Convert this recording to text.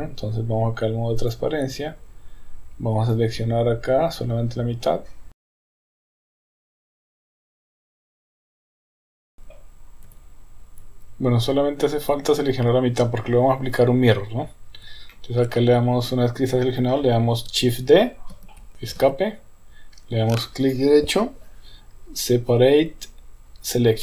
Entonces vamos acá al modo de transparencia, vamos a seleccionar acá solamente la mitad. Bueno, solamente hace falta seleccionar la mitad porque le vamos a aplicar un mirror, ¿no? Entonces acá le damos, una vez que está seleccionado, le damos Shift D, escape, le damos clic derecho, Separate Selection.